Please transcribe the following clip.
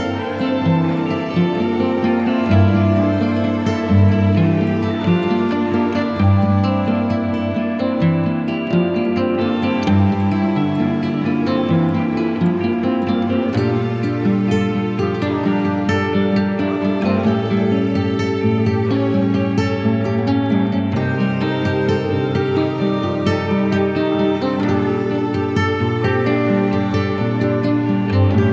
(no speech)